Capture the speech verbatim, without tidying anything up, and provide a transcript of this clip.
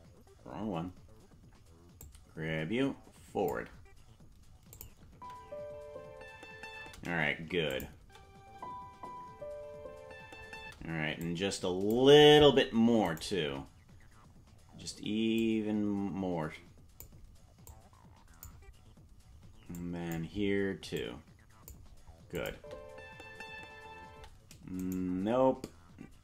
Wrong one. Grab you. Forward. Alright, good. Alright, and just a little bit more, too. Just even more. And then here, too. Good. Nope.